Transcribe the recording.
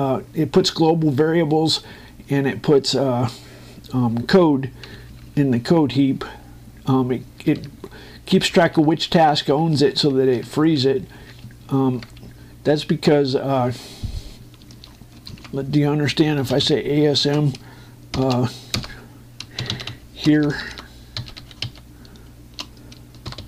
it puts global variables, and it puts code in the code heap. It keeps track of which task owns it so that it frees it. That's because, do you understand if I say ASM here,